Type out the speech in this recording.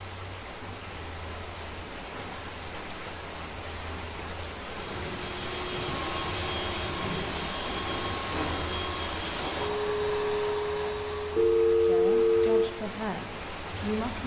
Judge for her. You must